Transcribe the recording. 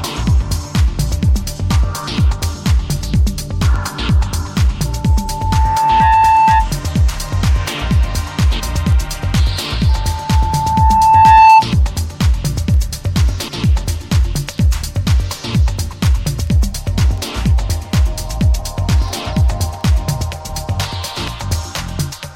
(no speech)